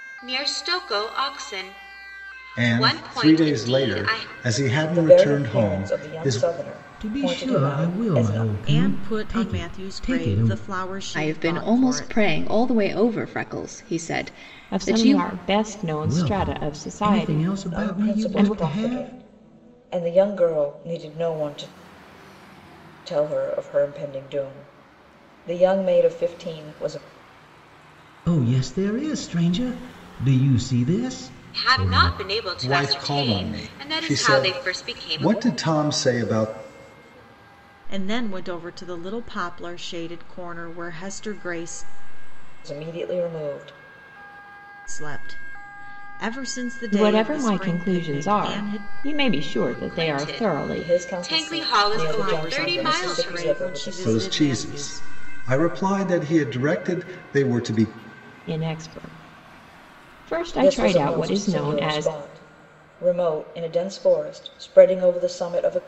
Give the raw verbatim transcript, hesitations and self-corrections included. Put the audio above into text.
near Stoko oxen. And three days later, as he hadn't returned home, his To be sure, I will, my old king. And put on Matthew's grave the flowers she I have been almost praying all the way over, Freckles, he said. Of some you... of our best-known well, strata of society. Anything else about me you want to have? And the young girl needed no one to tell her of her impending doom. The young maid of fifteen was a... Oh, yes, there is, stranger. Do you see this? Have not been able to wife ascertain, called on me. And that she is how said, they first became What did Tom say about... And then went over to the little poplar-shaded corner where Hester Grace was immediately removed. Slept. Ever since the day Whatever the my conclusions are, you may be sure that they are thoroughly his. Tangley Hall is over thirty miles from when she visited those cheeses. I replied that he had directed they were to be inexpert. First, I tried out what is known as remote in a dense forest, spreading over the summit of a